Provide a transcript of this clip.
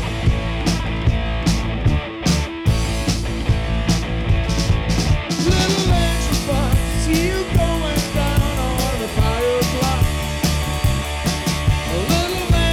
(no speech)